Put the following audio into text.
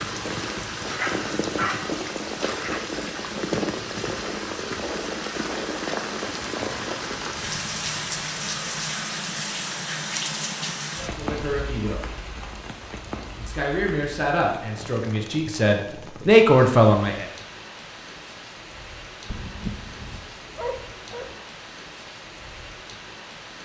This guy Rearmere sat up and, stroking his cheek, said, "An acorn fell on my head."